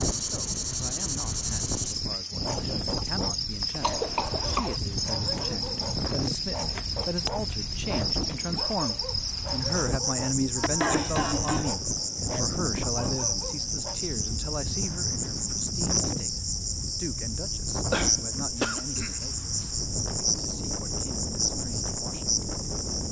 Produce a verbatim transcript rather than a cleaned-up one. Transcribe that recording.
So, if I am not happy so far as what I possess cannot be enchanted, she it is that is enchanted, that is smitten, that is altered, changed, and transformed. In her have my enemies revenged themselves upon me, and for her shall I live in ceaseless tears until I see her in her pristine state. Duke and Duchess, who had not known anything about this, waited to see what came of this strange washing.